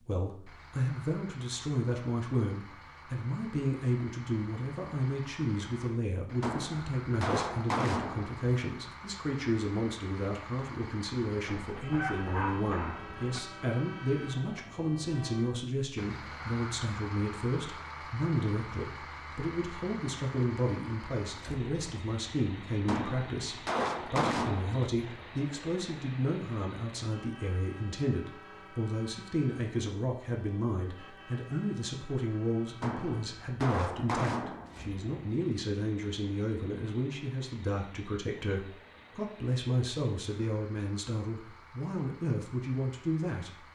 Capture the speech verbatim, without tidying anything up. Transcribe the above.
Well, I have vowed to destroy that white worm, and my being able to do whatever I may choose with the lair would facilitate matters and avoid complications. This creature is a monster without heart or consideration for anything or anyone. Yes, Adam, there is much common sense in your suggestion, though it startled me at first. None directly, but it would hold the struggling body in place till the rest of my scheme came into practice. But, in reality, the explosive did no harm outside the area intended, although sixteen acres of rock had been mined, and only the supporting walls and pillars had been left intact. She is not nearly so dangerous in the open as when she has the dark to protect her. God bless my soul, said the old man, startled. Why on earth would you want to do that?